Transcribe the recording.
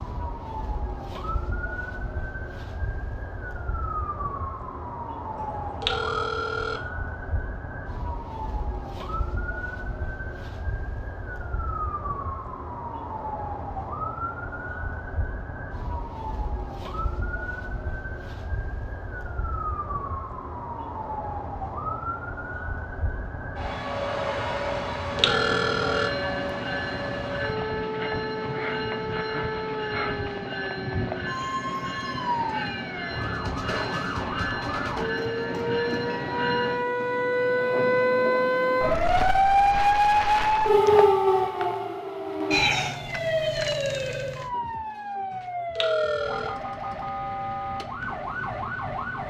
(no speech)